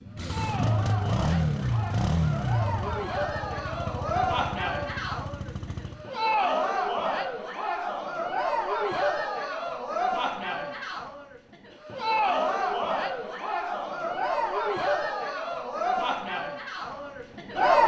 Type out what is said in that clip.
(no speech)